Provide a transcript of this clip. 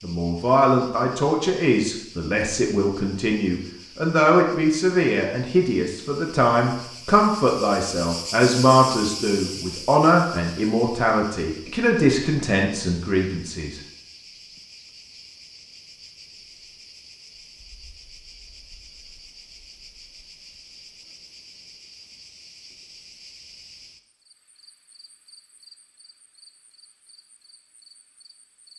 The more violent thy torture is, the less it will continue, and though it be severe and hideous for the time, comfort thyself, as martyrs do, with honour and immortality, particular discontents and grievances.